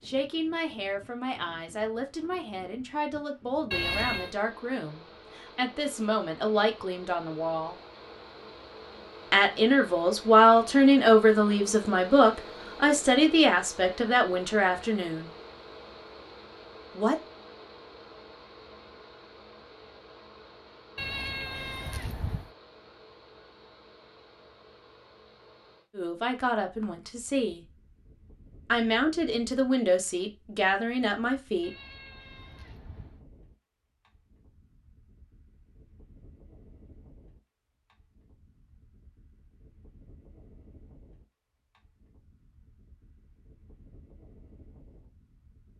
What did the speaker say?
Shaking my hair from my eyes, I lifted my head and tried to look boldly around the dark room. At this moment, a light gleamed on the wall. At intervals, while turning over the leaves of my book, I studied the aspect of that winter afternoon. What? I got up and went to see. I mounted into the window seat, gathering up my feet.